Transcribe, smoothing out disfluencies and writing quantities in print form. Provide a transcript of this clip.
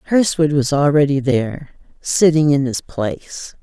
Hurstwood was already there, sitting in his place.